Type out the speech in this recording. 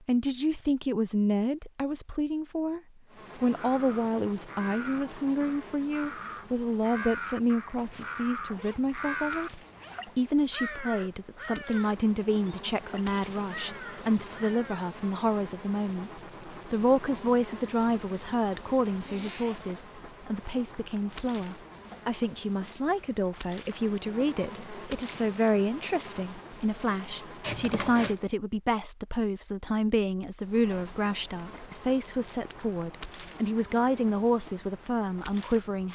And did you think it was Ned I was pleading for, when all the while it was I who was hungering for you with a love that sent me across the seas to rid myself of it?" Even as she prayed that something might intervene to check the mad rush and to deliver her from the horrors of the moment, the raucous voice of the driver was heard calling to his horses, and the pace became slower. "I think you must like Udolpho if you were to read it. It is so very interesting." In a flash she decided that it would be best to pose for the time being as the ruler of Graustark. His face was set forward, and he was guiding the horses with a firm, unquivering